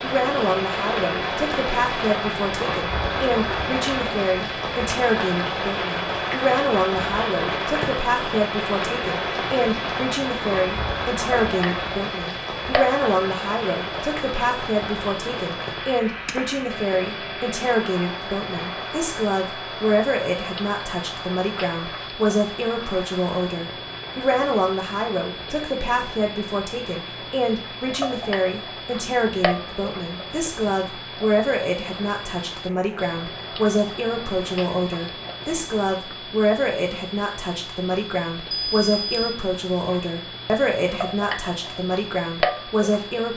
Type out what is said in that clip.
He ran along the highway, took the path he had before taken, and, reaching the ferry, interrogated the boatman. He ran along the highway, took the path he had before taken, and, reaching the ferry, interrogated the boatman. He ran along the highway, took the path he had before taken, and, reaching the ferry, interrogated the boatman. This glove, wherever it had not touched the muddy ground, was of irreproachable odor. He ran along the highroad, took the path he had before taken, and, reaching the ferry, interrogated the boatman. This glove, wherever it had not touched the muddy ground, was of irreproachable odor. This glove, wherever it had not touched the muddy ground, was of irreproachable odor. Wherever it had not touched the muddy ground, was of irreproachable